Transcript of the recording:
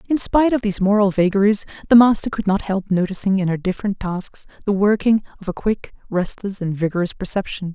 In spite of these moral vagaries, the master could not help noticing in her different tasks the working of a quick, restless, and vigorous perception.